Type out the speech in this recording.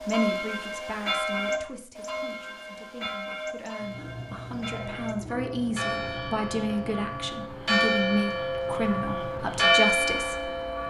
Many a ruthless barrister might twist his conscience into thinking that he could earn £100 very easily by doing a good action and giving me, a criminal, up to justice.